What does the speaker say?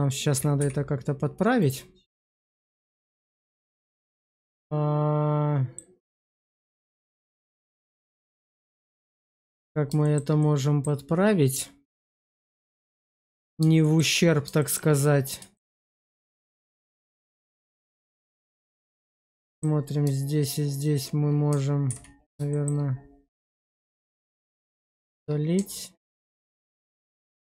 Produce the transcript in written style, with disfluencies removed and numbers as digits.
Нам сейчас надо это как-то подправить. Как мы это можем подправить? Не в ущерб, так сказать. Смотрим здесь и здесь мы можем, наверное, удалить.